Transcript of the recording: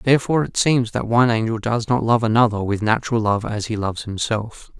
Therefore it seems that one angel does not love another with natural love as he loves himself.